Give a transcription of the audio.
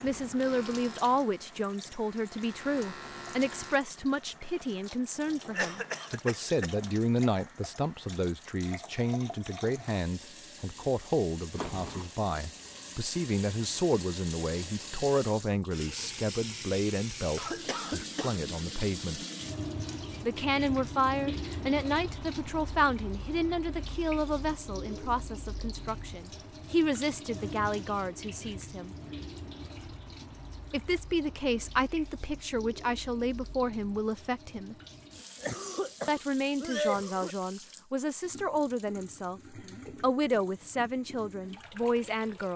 Mrs. Miller believed all which Jones told her to be true, and expressed much pity and concern for him. It was said that during the night the stumps of those trees changed into great hands and caught hold of the passers-by. Perceiving that his sword was in the way, he tore it off angrily, scabbard, blade, and belt, and flung it on the pavement. The cannon were fired, and at night the patrol found him hidden under the keel of a vessel in process of construction. He resisted the galley guards who seized him. If this be the case, I think the picture which I shall lay before him will affect him. That remained to Jean Valjean was a sister older than himself, a widow with 7 children, boys and girls.